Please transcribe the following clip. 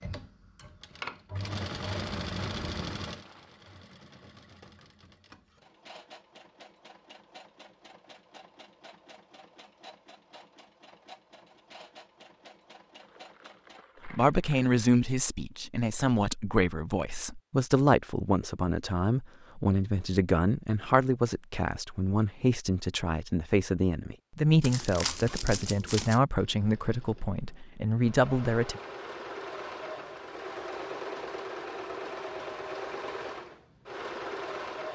Barbicane resumed his speech in a somewhat graver voice. It was delightful once upon a time. One invented a gun, and hardly was it cast when one hastened to try it in the face of the enemy. The meeting felt that the president was now approaching the critical point and redoubled their attention.